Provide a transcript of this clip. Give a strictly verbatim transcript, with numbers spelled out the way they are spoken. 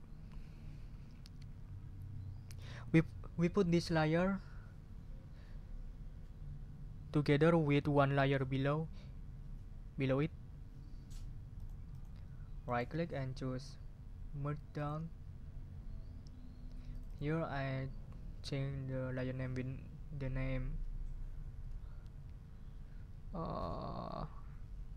we we put this layer together with one layer below below it. Right click and choose merge down. Here I change the layer name with the name uh,